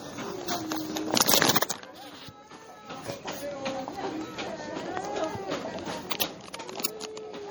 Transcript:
(no speech)